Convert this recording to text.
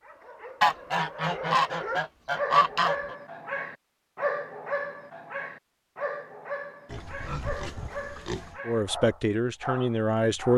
Or of spectators turning their eyes toward